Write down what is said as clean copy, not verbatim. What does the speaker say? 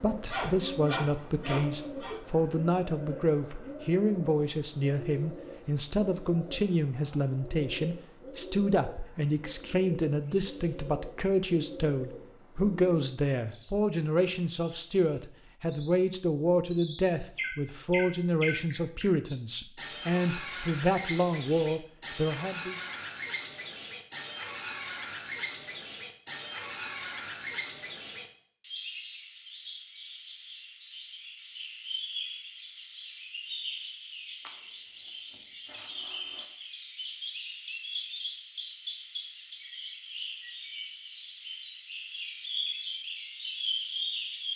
But this was not the case, for the Knight of the Grove, hearing voices near him, instead of continuing his lamentation, stood up and exclaimed in a distinct but courteous tone, "Who goes there? 4 generations of Stuart had waged a war to the death with 4 generations of Puritans, and through that long war there had been..."